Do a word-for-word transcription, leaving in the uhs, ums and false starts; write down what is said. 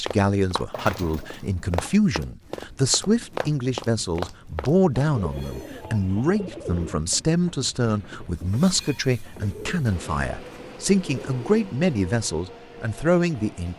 galleons were huddled in confusion, the swift English vessels bore down on them and raked them from stem to stern with musketry and cannon fire, sinking a great many vessels and throwing the